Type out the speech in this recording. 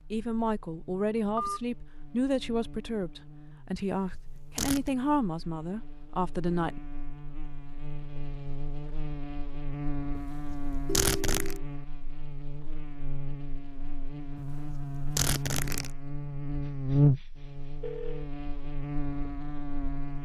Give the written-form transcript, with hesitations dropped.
Even Michael, already half asleep, knew that she was perturbed, and he asked, "Can anything harm us, Mother, after the night?"